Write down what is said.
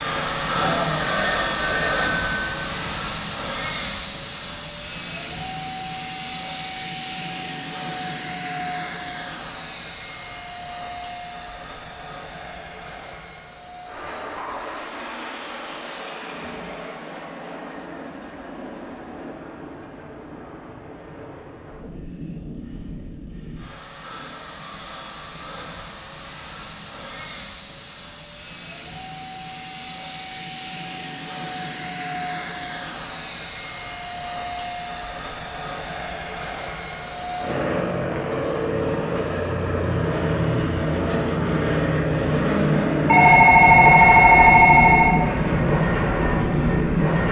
(no speech)